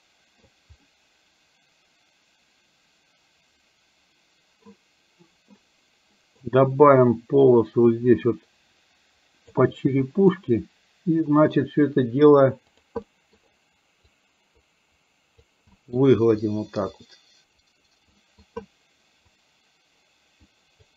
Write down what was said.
Добавим полосу вот здесь вот по черепушке. И значит все это дело выгладим вот так вот.